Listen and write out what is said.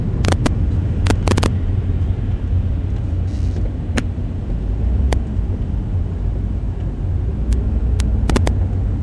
(no speech)